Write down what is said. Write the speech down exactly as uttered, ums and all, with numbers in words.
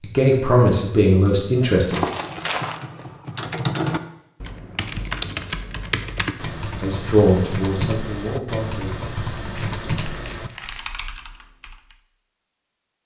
It gave promise of being a most interesting is drawn towards something more positive.